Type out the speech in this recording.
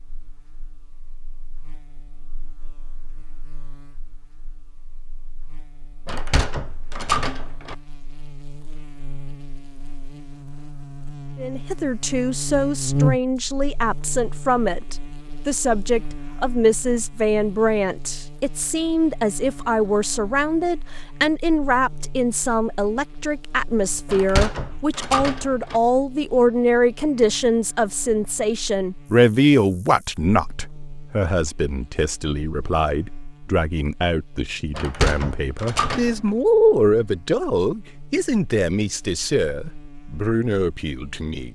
Been hitherto so strangely absent from it, the subject of Mrs. Van Brandt. It seemed as if I were surrounded and enwrapped in some electric atmosphere which altered all the ordinary conditions of sensation. "Reveal what not?" her husband testily replied, dragging out the sheet of brown paper. "There's more of a dog, isn't there, Mr. Sir?" Bruno appealed to me.